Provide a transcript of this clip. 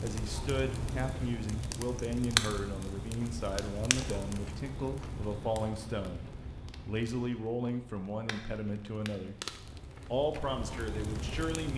As he stood, half musing, Will Banion heard on the ravine side along the bend the tinkle of a falling stone, lazily rolling from one impediment to another. All promised her they would surely meet